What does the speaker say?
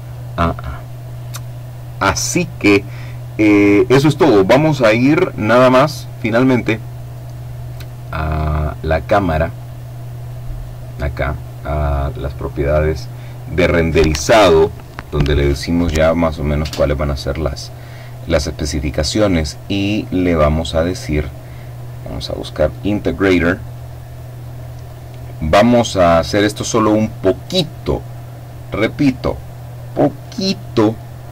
Así que eso es todo. Vamos a ir nada más finalmente a la cámara, acá, a las propiedades de renderizado, donde le decimos ya más o menos cuáles van a ser las especificaciones, y le vamos a decir, vamos a buscar Integrator. Vamos a hacer esto solo un poquito, repito, poquito